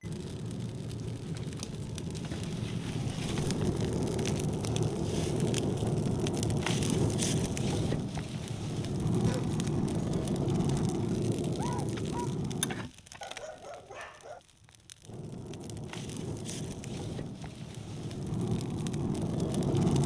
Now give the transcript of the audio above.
(no speech)